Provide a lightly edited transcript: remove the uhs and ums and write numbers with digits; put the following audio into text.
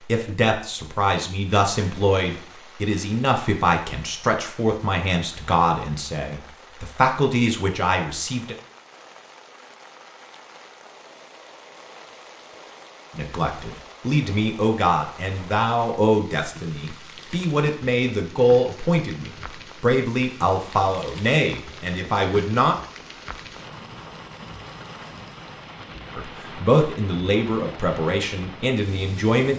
If death surprise me thus employed, it is enough if I can stretch forth my hands to God and say, the faculties which I received neglected. Lead me, O God, and thou, O destiny, be what it may the goal appointed me. Bravely I'll follow, nay, and if I would not, both in the labor of preparation and in the enjoyment